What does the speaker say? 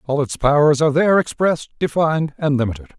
All its powers are there expressed, defined, and limited.